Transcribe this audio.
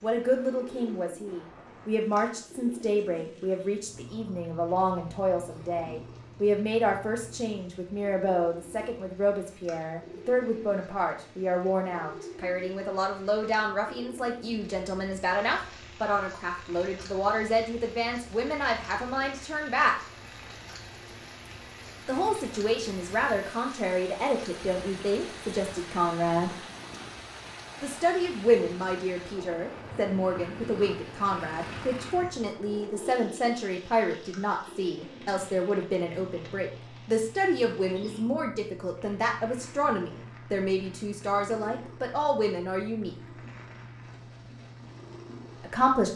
What a good little king was he. We have marched since daybreak, we have reached the evening of a long and toilsome day. We have made our first change with Mirabeau, the second with Robespierre, the third with Bonaparte. We are worn out. Pirating with a lot of low-down ruffians like you, gentlemen, is bad enough, but on a craft loaded to the water's edge with advanced women, I've half a mind to turn back. The whole situation is rather contrary to etiquette, don't you think? Suggested Conrad. The study of women, my dear Peter, said Morgan with a wink at Conrad, which fortunately the 7th century pirate did not see, else there would have been an open break. The study of women is more difficult than that of astronomy. There may be 2 stars alike, but all women are unique. Accomplished